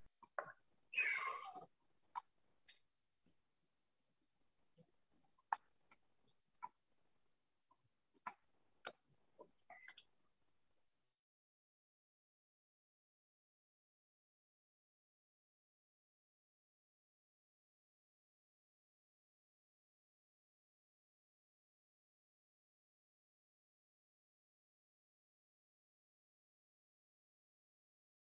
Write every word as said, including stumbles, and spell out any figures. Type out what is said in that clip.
(no speech)